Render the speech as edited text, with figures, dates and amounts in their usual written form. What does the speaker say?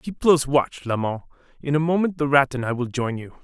Keep close watch, Lamont. In a moment the rat and I will join you.